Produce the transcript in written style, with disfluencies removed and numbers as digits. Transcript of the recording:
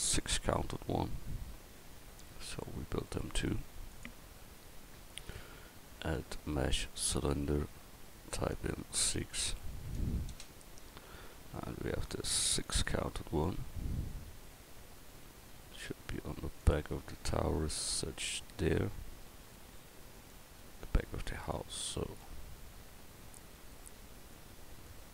6 counted 1, so we built them 2. Add mesh cylinder, type in 6, and we have this 6 counted 1. Should be on the back of the tower as such there, the back of the house. So